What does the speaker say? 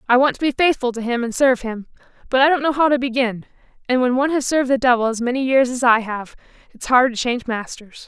I want to be faithful to him and serve him, but I don't know how to begin. And when one has served the devil as many years as I have, it's hard to change masters.